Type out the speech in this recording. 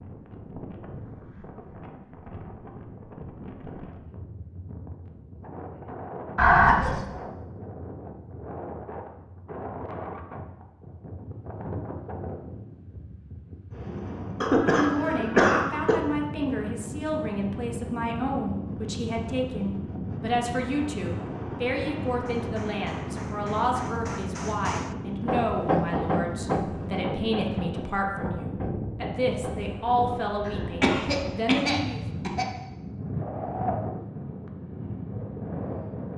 morning, I found on my finger his seal ring in place of my own, which he had taken. But as for you two, bear ye forth into the lands, for Allah's earth is wide, and know, my lords, that it paineth me to part from you. At this they all fell a-weeping. Then the